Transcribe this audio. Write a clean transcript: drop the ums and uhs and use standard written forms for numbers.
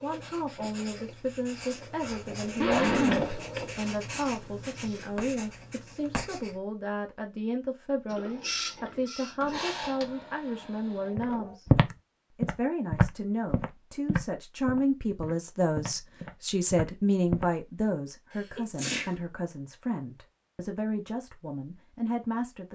One half Oreos experiences everything in human nature. In that powerful second arena, it seems probable that at the end of February at least 100,000 Irishmen were in arms. "It's very nice to know two such charming people as those," she said, meaning by those her cousin and her cousin's friend. She was a very just woman, and had mastered